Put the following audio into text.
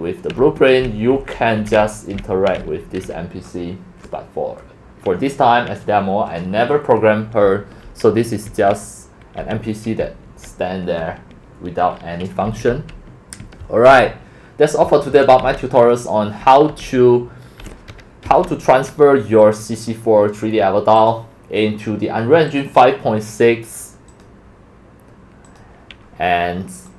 With the blueprint, you can just interact with this NPC, but for this time as demo, I never programmed her, so this is just an NPC that stands there without any function. Alright, that's all for today about my tutorials on how to transfer your CC4 3D avatar into the Unreal Engine 5.6. And